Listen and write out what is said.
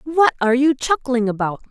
What are you chuckling about?